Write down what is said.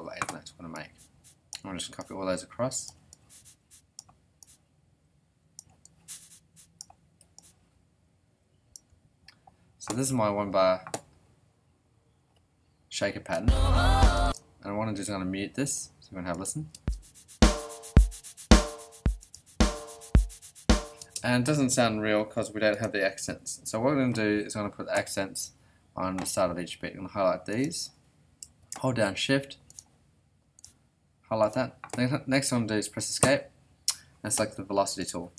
layout that I want to make. I'll just copy all those across. So this is my 1-bar shaker pattern, and I'm just going to mute this so you can have a listen. And it doesn't sound real because we don't have the accents. So what we're going to do is I'm going to put accents on the start of each bit. I'm going to highlight these, hold down Shift, highlight that. Next I'm going to do is press Escape and select the velocity tool.